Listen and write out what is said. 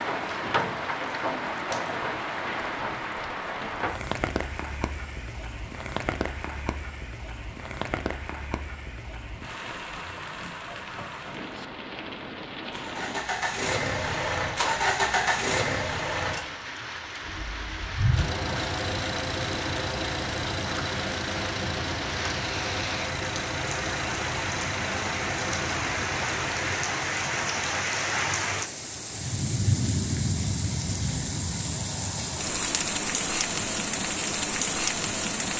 (no speech)